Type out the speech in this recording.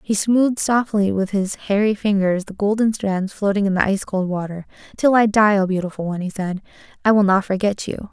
He smoothed softly with his hairy fingers the golden strands floating in the ice-cold water. "Till I die, O beautiful one," he said, "I will not forget you."